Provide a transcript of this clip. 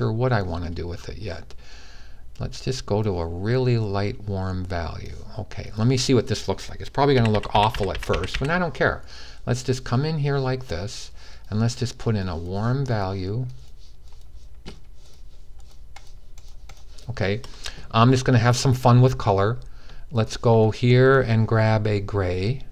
sure what I want to do with it yet. Let's just go to a really light warm value. Okay, let me see what this looks like. It's probably going to look awful at first, but I don't care. Let's just come in here like this, and let's just put in a warm value. Okay, I'm just going to have some fun with color. Let's go here and grab a gray.